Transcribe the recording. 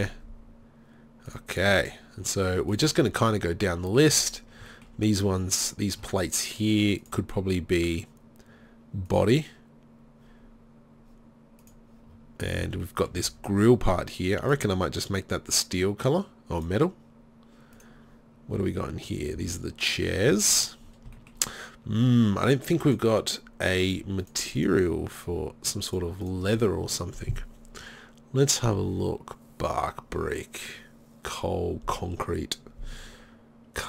Okay, and so we're just going to kind of go down the list. These ones, these plates here could probably be body. And we've got this grill part here. I reckon I might just make that the steel color or metal. What do we got in here? These are the chairs. I don't think we've got a material for some sort of leather or something. Let's have a look. Bark, brick, coal, concrete.